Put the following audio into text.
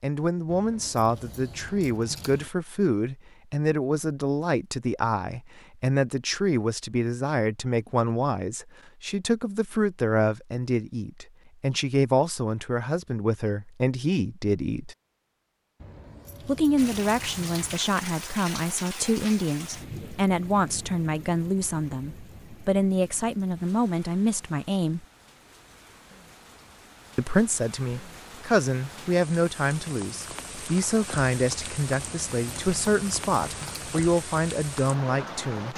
And when the woman saw that the tree was good for food, and that it was a delight to the eye, and that the tree was to be desired to make one wise, she took of the fruit thereof, and did eat. And she gave also unto her husband with her, and he did eat. Looking in the direction whence the shot had come, I saw 2 Indians, and at once turned my gun loose on them. But in the excitement of the moment, I missed my aim. The prince said to me, "Cousin, we have no time to lose. Be so kind as to conduct this lady to a certain spot, where you will find a dome-like tomb,